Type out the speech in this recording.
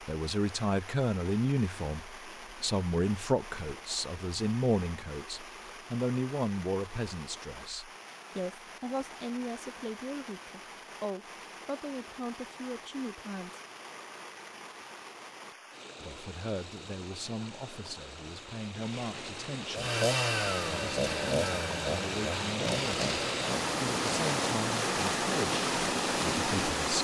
There was a retired colonel in uniform. Some were in frock coats, others in morning coats, and only one wore a peasant's dress. Yes, I was angry as of Lady Ulrike. Oh, but I encountered you at Jimmy times. Toff had heard that there was some officer who was paying her marked attention. And at the same time encouraged her to think of